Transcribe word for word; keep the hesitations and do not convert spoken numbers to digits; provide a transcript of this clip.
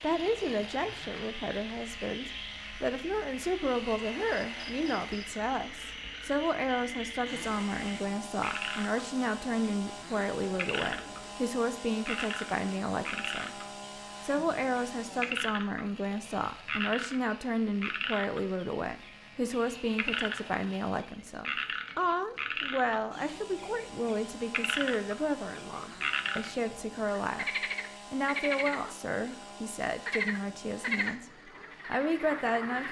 That is an objection, replied her husband, but if not insuperable to her, need not be to us. Several arrows had struck his armor and glanced off, and Archie now turned and quietly rode away, his horse being protected by a nail like himself. Several arrows had struck his armor and glanced off, and Archie now turned and quietly rode away, his horse being protected by a nail like himself. Ah, well, I shall be quite willing to be considered a brother-in-law, I said to Carlisle. And now farewell, sir, he said, giving Archie his hand. I regret that I